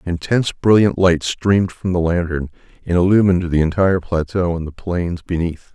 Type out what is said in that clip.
Intense, brilliant light streamed from the lantern and illumined the entire plateau and the plains beneath.